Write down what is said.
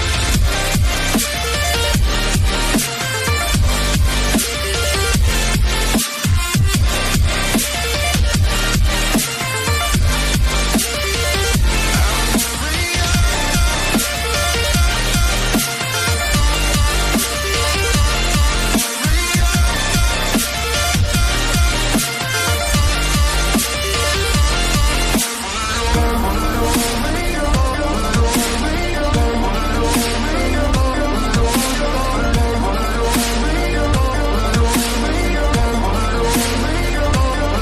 (no speech)